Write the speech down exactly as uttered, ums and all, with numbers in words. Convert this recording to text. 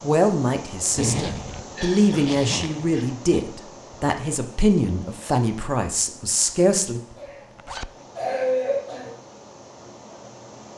Well might his sister, believing as she really did, that his opinion of Fanny Price was scarcely